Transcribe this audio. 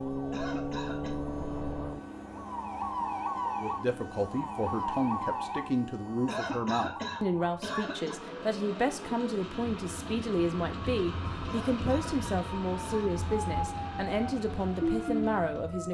With difficulty, for her tongue kept sticking to the roof of her mouth. In Ralph's features, that he had best come to the point as speedily as might be, he composed himself for more serious business, and entered upon the pith and marrow of his